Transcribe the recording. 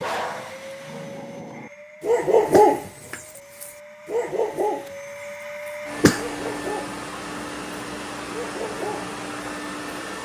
(no speech)